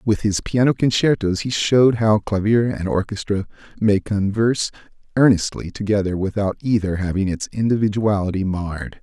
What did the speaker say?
With his piano concertos, he showed how clavier and orchestra may converse earnestly together without either having its individuality marred.